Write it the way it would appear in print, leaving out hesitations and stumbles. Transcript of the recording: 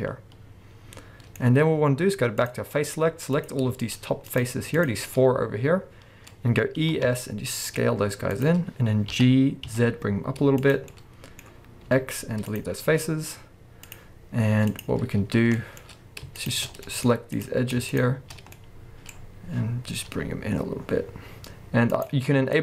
here. And then what we want to do is go back to our face select all of these top faces here, these 4 over here, and go ES and just scale those guys in, and then G, Z, bring them up a little bit, X, and delete those faces. And what we can do is just select these edges here and just bring them in a little bit. And you can enable